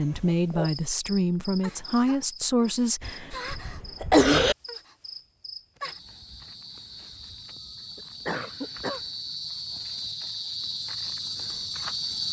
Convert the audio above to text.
made by the stream from its highest sources